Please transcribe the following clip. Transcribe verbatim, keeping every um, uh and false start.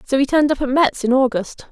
So he turned up at Metz in August.